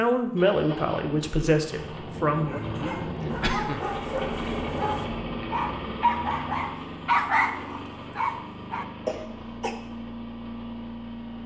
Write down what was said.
profound melancholy which possessed him from